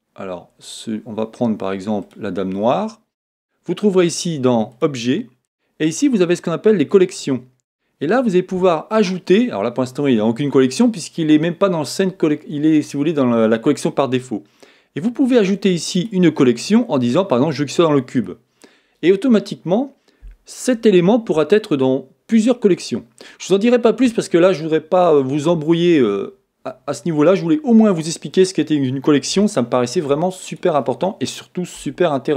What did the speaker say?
Alors, on va prendre par exemple la dame noire. Vous trouverez ici dans Objets. Et ici, vous avez ce qu'on appelle les collections. Et là, vous allez pouvoir ajouter, alors là pour l'instant, il n'a aucune collection, puisqu'il n'est même pas dans il est, si vous voulez, dans la collection par défaut. Et vous pouvez ajouter ici une collection en disant, par exemple, je veux qu'il soit dans le cube. Et automatiquement, cet élément pourra être dans plusieurs collections. Je ne vous en dirai pas plus, parce que là, je ne voudrais pas vous embrouiller à ce niveau-là. Je voulais au moins vous expliquer ce qu'était une collection. Ça me paraissait vraiment super important et surtout super intéressant.